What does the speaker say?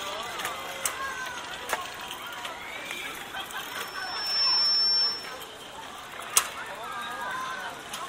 (no speech)